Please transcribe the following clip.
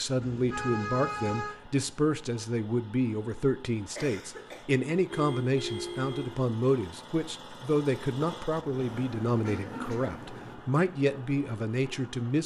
suddenly to embark them, dispersed as they would be over 13 states, in any combinations founded upon motives which, though they could not properly be denominated corrupt, might yet be of a nature to